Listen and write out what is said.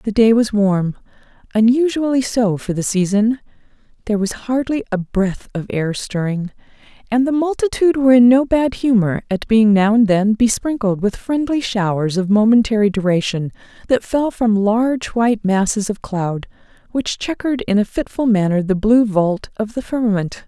The day was warm, unusually so for the season. There was hardly a breath of air stirring, and the multitude were in no bad humor at being now and then besprinkled with friendly showers of momentary duration that fell from large white masses of cloud, which checkered in a fitful manner the blue vault of the firmament.